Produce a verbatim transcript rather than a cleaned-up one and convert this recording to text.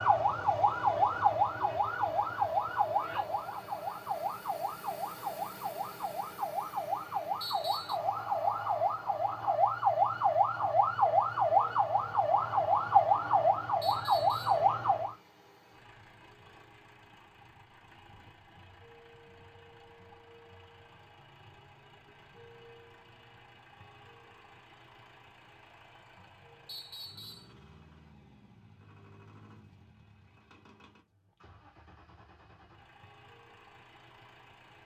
(no speech)